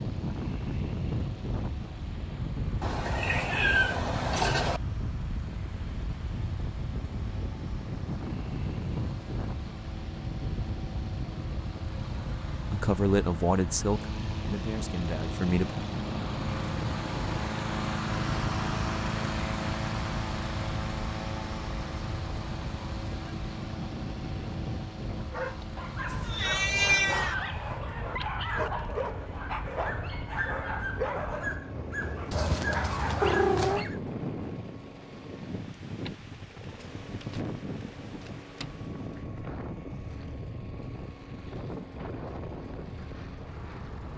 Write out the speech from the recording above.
Coverlet of wadded silk, and a bearskin bag for me to put.